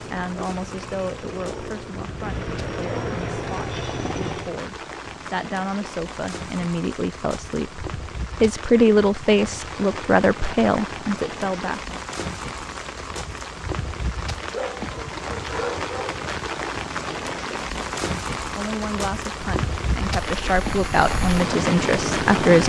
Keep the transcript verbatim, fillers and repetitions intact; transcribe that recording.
and almost as though it were a person up front who was there in the spot bored, sat down on the sofa and immediately fell asleep. His pretty little face looked rather pale as it fell back. Only one glass of punch, and kept a sharp lookout on Mitch's interests after his